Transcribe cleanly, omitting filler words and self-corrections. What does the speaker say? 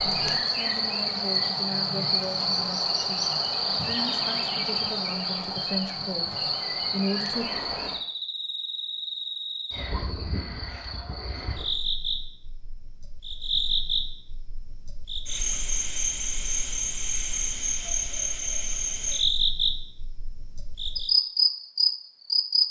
Hindi nag-work, hindi na nag-work-work na naman. Then he starts to go to the London, to the French court, in order to